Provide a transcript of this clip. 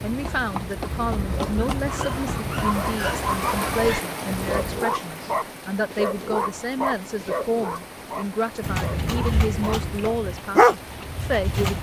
and we found that the Parliament was no less submissive in deeds and complaisant in their expressions, and that they would go the same lengths as the former in gratifying even his most lawless passion. Faith,